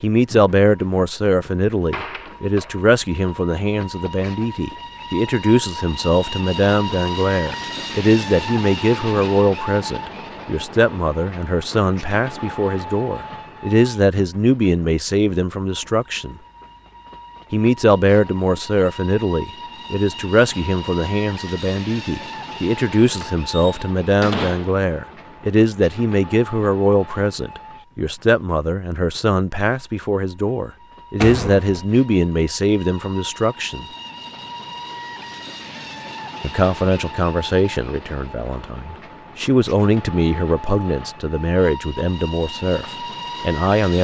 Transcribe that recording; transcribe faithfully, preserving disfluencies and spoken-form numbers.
He meets Albert de Morcerf in Italy. It is to rescue him from the hands of the banditti. He introduces himself to Madame Danglars. It is that he may give her a royal present. Your stepmother and her son pass before his door. It is that his Nubian may save them from destruction. He meets Albert de Morcerf in Italy. It is to rescue him from the hands of the banditti. He introduces himself to Madame Danglars. It is that he may give her a royal present. Your stepmother and her son pass before his door. It is that his Nubian may save them from destruction. A confidential conversation, returned Valentine. She was owning to me her repugnance to the marriage with M. de Morcerf, and I, on the